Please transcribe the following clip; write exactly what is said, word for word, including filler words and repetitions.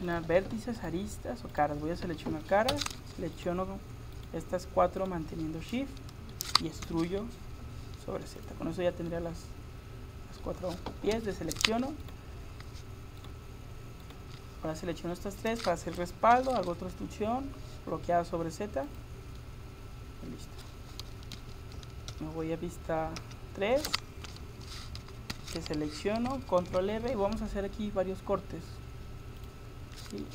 vértices, aristas o caras. Voy a seleccionar caras, selecciono estas cuatro manteniendo Shift y extruyo sobre Z. Con eso ya tendría las, las cuatro pies. Deselecciono. Ahora selecciono estas tres para hacer respaldo, hago otra extrusión, bloqueada sobre Z. Y listo. Me voy a vista tres, deselecciono, control R y vamos a hacer aquí varios cortes. ¿Sí?